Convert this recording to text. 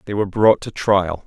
They were brought to trial.